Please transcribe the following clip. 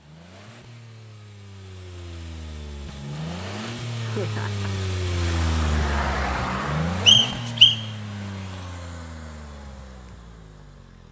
(no speech)